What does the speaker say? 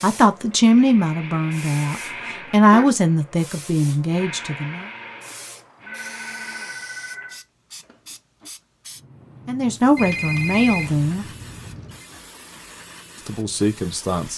I thought the chimney might have burned out, and I was in the thick of being engaged to the man. And there's no regular mail there. Circumstance.